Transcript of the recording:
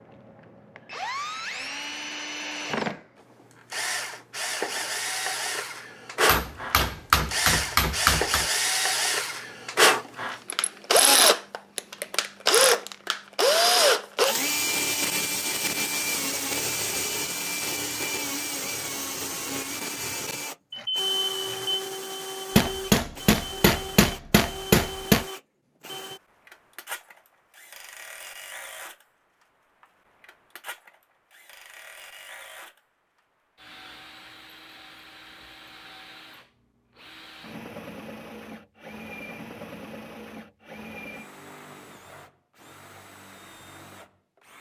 (no speech)